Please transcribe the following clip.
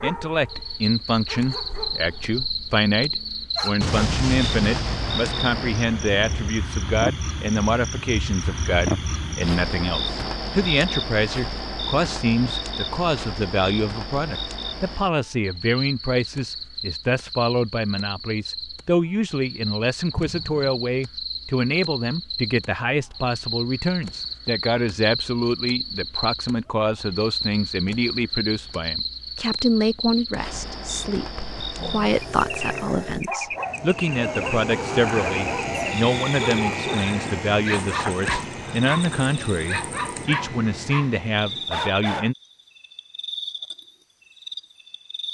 Intellect in function, actu, finite, or in function infinite, must comprehend the attributes of God and the modifications of God, and nothing else. To the enterpriser, cost seems the cause of the value of a product. The policy of varying prices is thus followed by monopolies, though usually in a less inquisitorial way, to enable them to get the highest possible returns. That God is absolutely the proximate cause of those things immediately produced by him. Captain Lake wanted rest, sleep, quiet thoughts at all events. Looking at the products severally, no one of them explains the value of the source, and on the contrary, each one is seen to have a value in